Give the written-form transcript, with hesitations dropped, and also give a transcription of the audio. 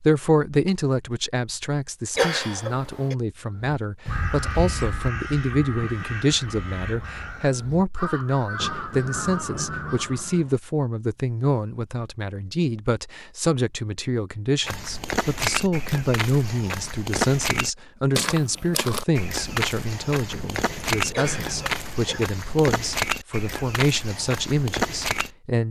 Therefore, the intellect which abstracts the species not only from matter, but also from the individuating conditions of matter, has more perfect knowledge than the senses, which receive the form of the thing known without matter indeed, but subject to material conditions. But the soul can by no means, through the senses, understand spiritual things which are intelligible to its essence, which it employs for the formation of such images, and